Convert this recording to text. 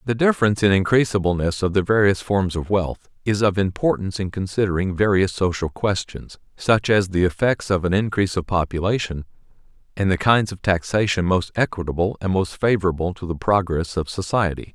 The difference in increasableness of the various forms of wealth is of importance in considering various social questions, such as the effects of an increase of population and the kinds of taxation most equitable and most favorable to the progress of society.